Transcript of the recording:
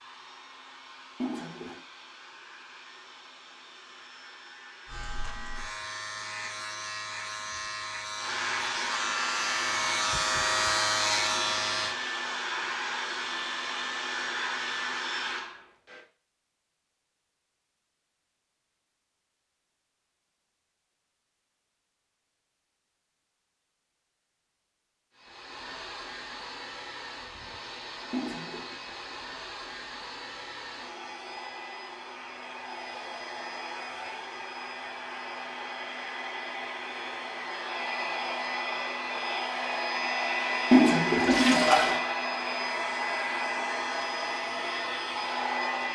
(no speech)